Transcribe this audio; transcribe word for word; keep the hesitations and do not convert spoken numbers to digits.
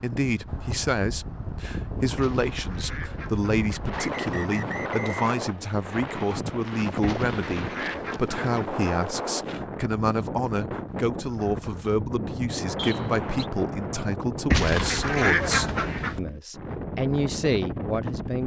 Indeed, he says, his relations, the ladies particularly, advise him to have recourse to a legal remedy: but how, he asks, can a man of honour go to law for verbal abuses given by people entitled to wear swords? And you see what has been